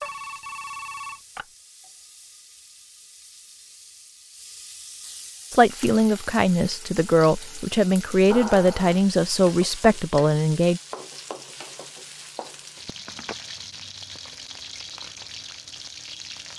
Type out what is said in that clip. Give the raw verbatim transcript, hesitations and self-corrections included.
Slight feeling of kindness to the girl, which had been created by the tidings of so respectable an engagement.